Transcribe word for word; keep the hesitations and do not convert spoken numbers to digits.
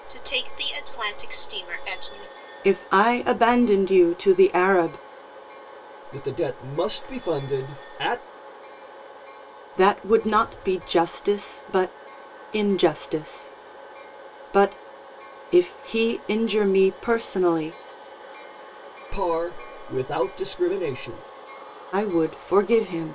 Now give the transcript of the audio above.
to take the Atlantic steamer at New York. If I abandoned you to the Arab, that the debt must be funded at... That would not be justice, but injustice. But if he injure me personally, par without discrimination, I would forgive him.